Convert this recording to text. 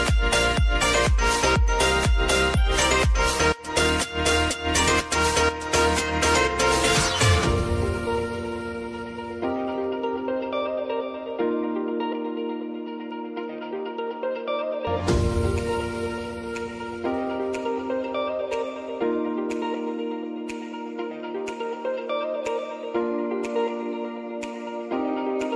(no speech)